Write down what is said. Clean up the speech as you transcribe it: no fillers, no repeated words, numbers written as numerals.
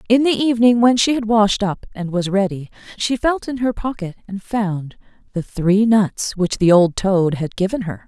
In the evening, when she had washed up and was ready, she felt in her pocket and found the 3 nuts which the old toad had given her.